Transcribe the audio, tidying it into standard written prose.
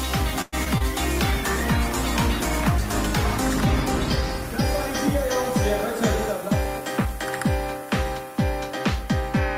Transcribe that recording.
(no speech)